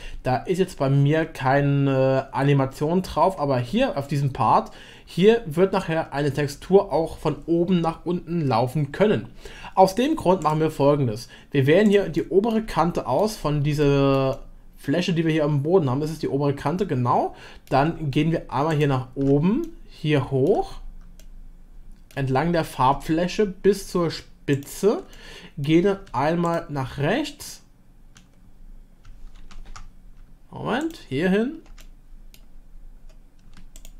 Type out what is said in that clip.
Da ist jetzt bei mir keine Animation drauf, aber hier auf diesem Part, hier wird nachher eine Textur auch von oben nach unten laufen können. Aus dem Grund machen wir Folgendes. Wir wählen hier die obere Kante aus von dieser Fläche, die wir hier am Boden haben. Das ist die obere Kante, genau. Dann gehen wir einmal hier nach oben, hier hoch, entlang der Farbfläche bis zur Spitze, gehen dann einmal nach rechts. Moment, hier hin.